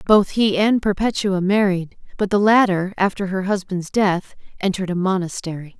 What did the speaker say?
Both he and Perpetua married, but the latter, after her husband's death, entered a monastery.